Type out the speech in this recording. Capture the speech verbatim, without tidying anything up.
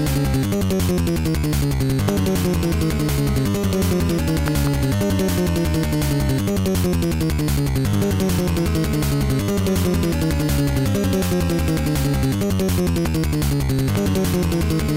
(no speech)